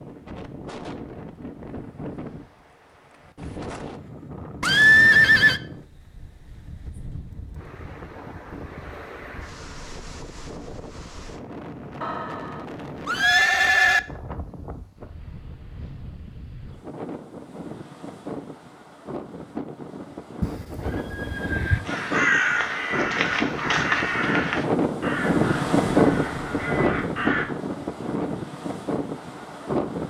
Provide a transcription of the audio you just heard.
(no speech)